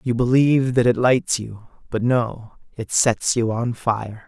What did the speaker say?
You believe that it lights you, but no, it sets you on fire.